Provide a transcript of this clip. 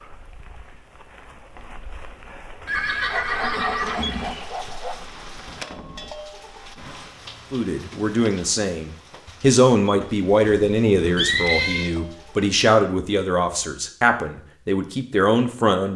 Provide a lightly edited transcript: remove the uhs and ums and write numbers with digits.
Were doing the same. His own might be whiter than any of theirs for all he knew, but he shouted with the other officers. Happen. They would keep their own front